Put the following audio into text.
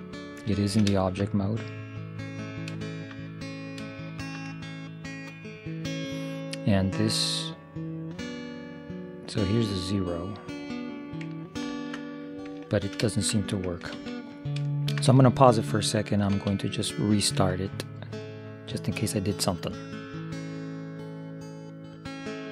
It is in the object mode. And this, so here's the 0, but it doesn't seem to work. So I'm going to pause it for a second. I'm going to just restart it, just in case I did something.